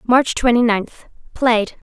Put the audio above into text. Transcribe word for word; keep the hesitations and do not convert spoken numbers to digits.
March twenty-ninth. Played.